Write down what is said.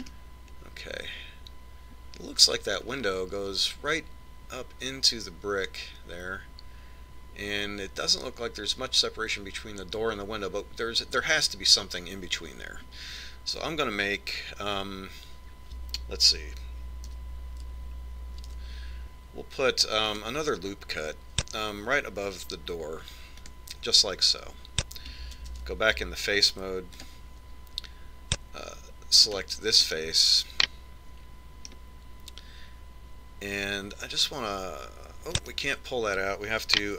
Okay. It looks like that window goes right up into the brick there. And it doesn't look like there's much separation between the door and the window, but there has to be something in between there. So I'm going to make, let's see, we'll put another loop cut right above the door, just like so. Go back in the face mode, select this face, and I just want to, oh, we can't pull that out. We have to